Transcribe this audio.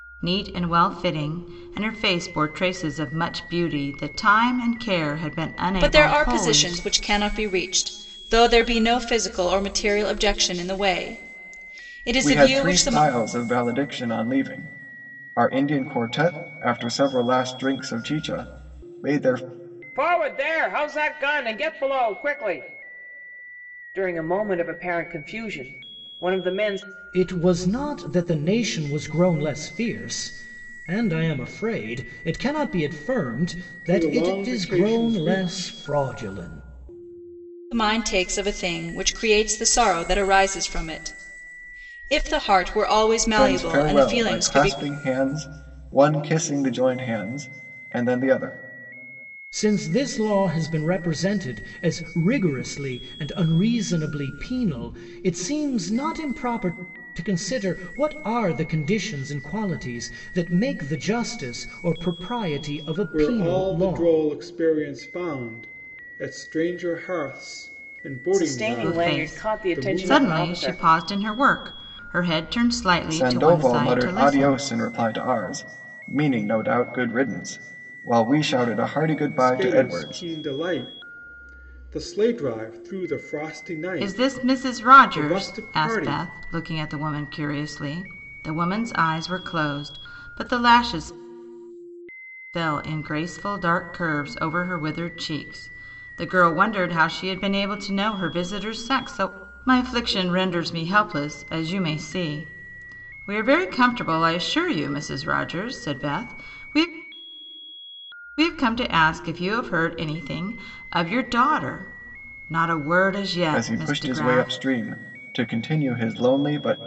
neat and well fitting, and her face bore traces of much beauty that time and care had been unable. But there are positions which cannot be reached, though there be no physical or material objection in the way. It is a view which the... We had 3 styles of valediction on leaving. Our Indian quartet, after several last drinks of chicha, made their... Forward there! How's that gun? And get below, quickly! During a moment of apparent confusion, one of the men... It was not that the nation was grown less fierce, and I am afraid it cannot be affirmed that it is grown less fraudulent. The mind takes of a thing which creates the sorrow that arises from it. If the heart were always malleable and the feelings could be... clasping hands, one kissing the joined hands, and then the other. Since this law has been represented as rigorously and unreasonably penal, it seems not improper to consider what are the conditions and qualities that make the justice or propriety of a penal law. Where all the droll experience found, at stranger hearths and boarding sustaining Lanyard caught the attention of the officer. Suddenly she paused in her work, her head turned slightly to one side to listen. Sandoval muttered adios in reply to ours, meaning no doubt good riddance, while we shouted a hearty goodbye to Edwards. Keen delight. The sleigh drive through the frosty night. Is this Mrs. Rogers? Asked Beth, looking at the woman curiously. The woman's eyes were closed, but the lashes fell in graceful dark curves over her withered cheeks. The girl wondered how she had been able to know her visitor's sex so... My affliction renders me helpless, as you may see. We are very comfortable, I assure you, Mrs. Rogers, said Beth. We have come to ask if you have heard anything of your daughter. Not a word as yet, as he pushed his way upstream to continue his lonely but